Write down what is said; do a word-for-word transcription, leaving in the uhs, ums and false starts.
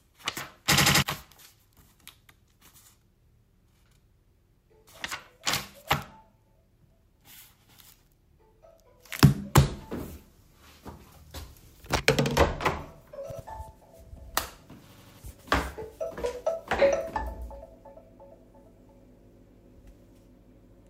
(no speech)